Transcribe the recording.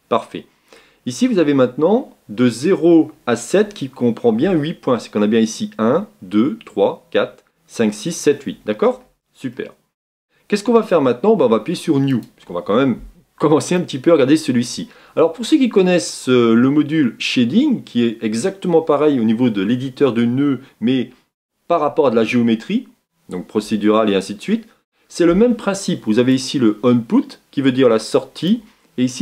Parfait. Ici, vous avez maintenant de 0 à 7 qui comprend bien 8 points. C'est qu'on a bien ici 1, 2, 3, 4, 5, 6, 7, 8. D'accord? Super. Qu'est-ce qu'on va faire maintenant? On va appuyer sur New, puisqu'on va quand même commencer un petit peu à regarder celui-ci. Alors pour ceux qui connaissent le module Shading, qui est exactement pareil au niveau de l'éditeur de nœuds, mais par rapport à de la géométrie, donc procédurale et ainsi de suite, c'est le même principe. Vous avez ici le Input, qui veut dire la sortie, et ici